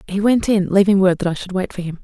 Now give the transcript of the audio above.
He went in, leaving word that I should wait for him.